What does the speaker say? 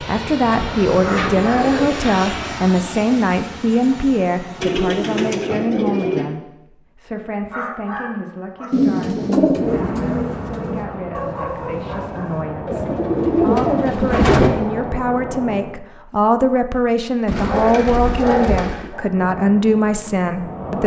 After that, he ordered dinner at a hotel, and the same night he and Pierre departed on their journey home again, Sir Francis thanking his lucky stars for having mercifully got rid of vexatious annoyance. All the reparation in your power to make, all the reparation that the whole world can invent, could not undo my sin.